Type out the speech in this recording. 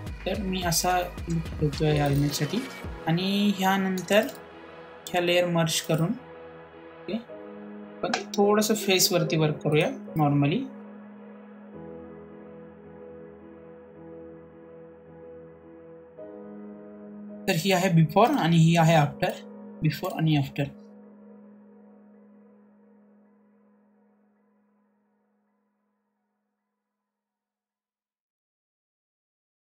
तर मी असा लुक ठेवतो आहे ह्या इमेजसाठी आणि ह्यानंतर ह्या लेअर मर्ज करून ओके पण थोडंसं फेसवरती वर्क करूया नॉर्मली तर ही आहे बिफोर आणि ही आहे आफ्टर बिफोर आणि आफ्टर